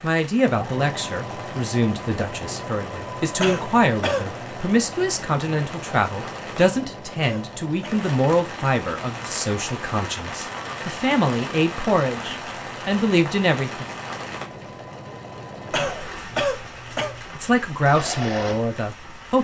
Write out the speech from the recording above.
"My idea about the lecture," resumed the Duchess hurriedly, "is to inquire whether promiscuous continental travel doesn't tend to weaken the moral fibre of the social conscience." The family ate porridge and believed in everything. It's like grouse moor or the